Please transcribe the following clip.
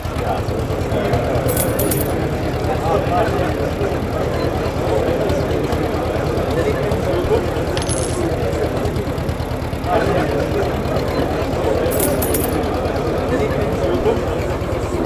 (no speech)